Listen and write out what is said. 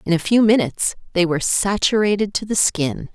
In a few minutes, they were saturated to the skin.